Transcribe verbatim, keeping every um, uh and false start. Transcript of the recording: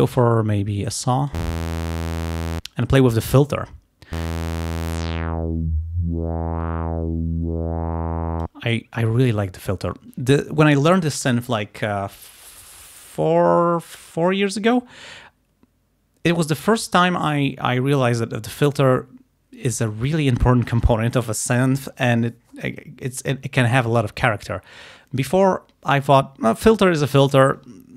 Go for maybe a saw and play with the filter. I I really like the filter. The, when I learned this synth like uh, four four years ago, it was the first time I I realized that the filter is a really important component of a synth, and it it's it, it can have a lot of character. Before I thought, well, filter is a filter.